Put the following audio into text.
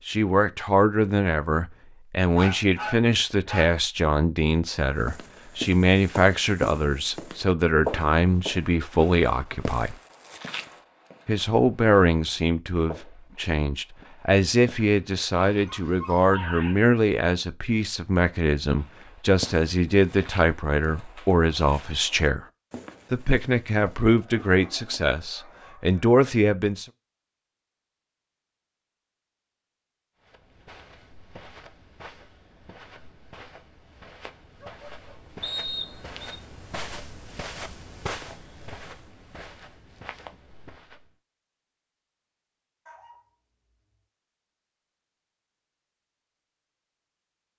She worked harder than ever, and when she had finished the task John Dean set her, she manufactured others so that her time should be fully occupied. His whole bearing seemed to have changed, as if he had decided to regard her merely as a piece of mechanism, just as he did the typewriter or his office chair. The picnic had proved a great success, and Dorothy had been